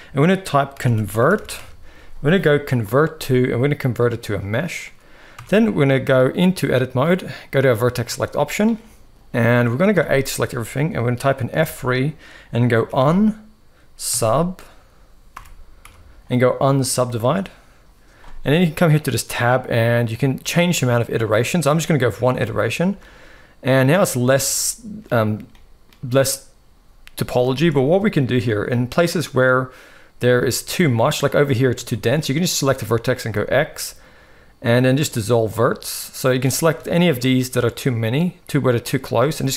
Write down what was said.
I'm going to type convert. I'm going to go convert to, I'm going to convert it to a mesh. Then we're going to go into edit mode, go to our vertex select option, and we're going to go A to select everything, and we're going to type in F3 and go on sub and go unsubdivide. And then you can come here to this tab and you can change the amount of iterations. I'm just going to go for one iteration, and now it's less topology. But what we can do here in places where there is too much, like over here it's too dense, you can just select a vertex and go X and then just dissolve verts. So you can select any of these that are too many, where they're too close, and just